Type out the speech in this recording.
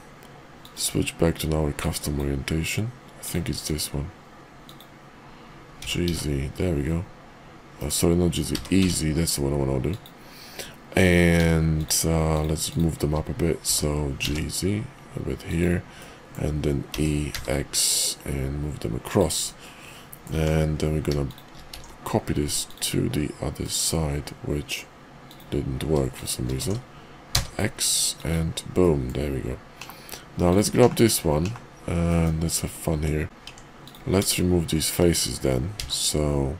Switch back to our custom orientation. I think it's this one. GZ, there we go. Sorry, not GZ, easy, that's the one I want to do. And let's move them up a bit. So GZ, a bit here, and then EX, and move them across. And then we're gonna copy this to the other side, which didn't work for some reason. X, and boom, there we go. Now let's grab this one, and let's have fun here. Let's remove these faces then. So